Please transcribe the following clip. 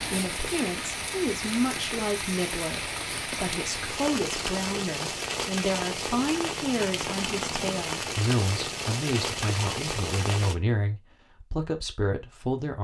In appearance, it is much like Nibbler, but his coat is browner, and there are fine hairs on his tail. The girls, amazed to find how intimately they know Veneering, pluck up spirit, fold their